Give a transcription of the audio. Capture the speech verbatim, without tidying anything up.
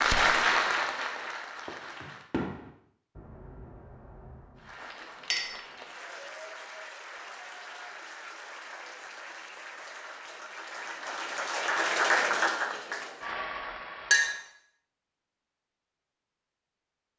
(no speech)